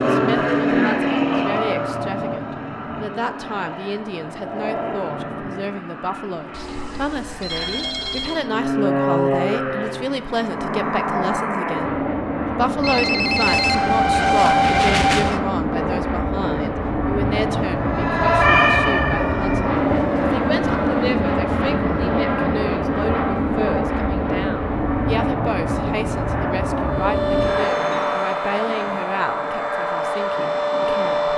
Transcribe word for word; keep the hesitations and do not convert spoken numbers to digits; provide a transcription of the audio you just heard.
This method of hunting was very extravagant, and at that time the Indians had no thought of preserving the buffalo. "Thomas," said Eddie, "we've had a nice long holiday, and it's really pleasant to get back to lessons again. The buffaloes in front could not stop from being driven on by those behind, who in their turn would be closely pursued by the hunter. As they went up the river, they frequently met canoes loaded with furs coming down. The other boats hastened to the rescue right in the canoe, and by bailing her out, kept her from sinking.